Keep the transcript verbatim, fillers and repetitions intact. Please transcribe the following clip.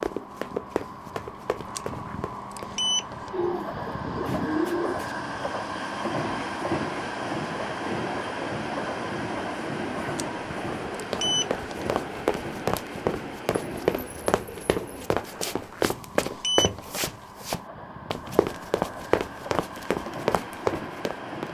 (no speech)